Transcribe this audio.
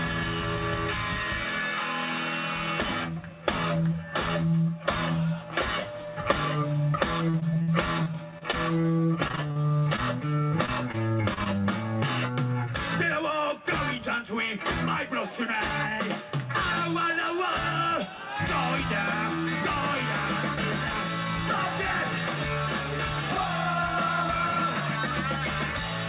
(no speech)